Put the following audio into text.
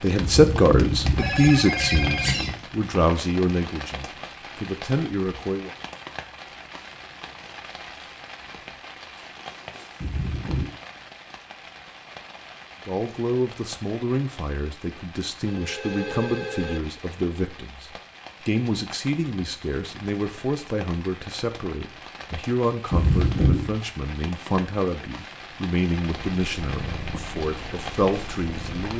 They had set guards, but these, it seems, were drowsy or negligent, for the 10 Iroquois dull glow of the smoldering fires, they could distinguish the recumbent figures of their victims. Game was exceedingly scarce, and they were forced by hunger to separate, a Huron convert and a Frenchman named Fontarabie remaining with the missionary. A fort of felled trees